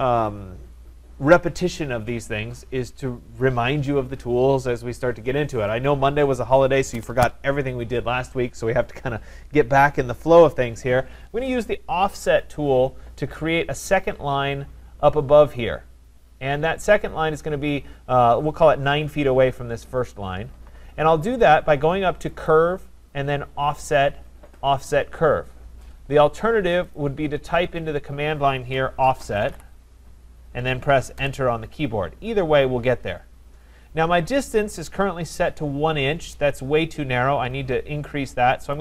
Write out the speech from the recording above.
repetition of these things is to remind you of the tools as we start to get into it. I know Monday was a holiday, so you forgot everything we did last week, so we have to kind of get back in the flow of things here. I'm going to use the offset tool to create a second line up above here. And that second line is going to be, we'll call it 9 feet away from this first line. And I'll do that by going up to curve and then offset, offset, curve. The alternative would be to type into the command line here, offset, and then press enter on the keyboard. Either way, we'll get there. Now my distance is currently set to 1 inch. That's way too narrow. I need to increase that. So I'm